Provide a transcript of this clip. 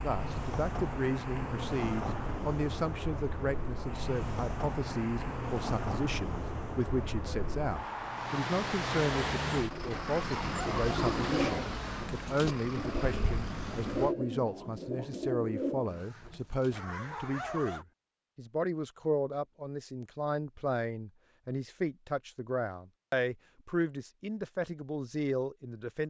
Thus, deductive reasoning proceeds on the assumption of the correctness of certain hypotheses or suppositions with which it sets out. It is not concerned with the truth or falsity of those suppositions, but only with the question as to what results must necessarily follow supposing them to be true. His body was coiled up on this inclined plane, and his feet touched the ground. They proved his indefatigable zeal in the defense